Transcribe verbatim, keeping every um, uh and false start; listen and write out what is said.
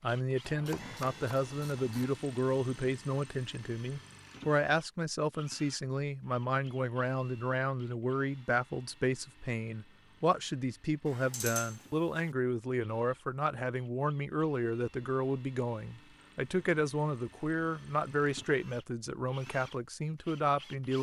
I'm the attendant, not the husband of a beautiful girl who pays no attention to me. For I ask myself unceasingly, my mind going round and round in a worried, baffled space of pain, what should these people have done? A little angry with Leonora for not having warned me earlier that the girl would be going. I took it as one of the queer, not very straight methods that Roman Catholics seem to adopt in dealing